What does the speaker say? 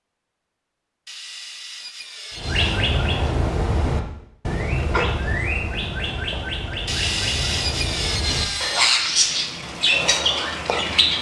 (no speech)